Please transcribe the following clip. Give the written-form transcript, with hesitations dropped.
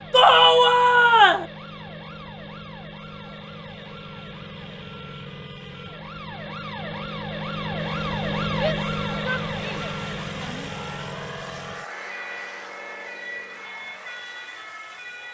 Boa!